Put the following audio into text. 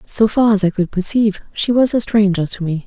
So far as I could perceive, she was a stranger to me.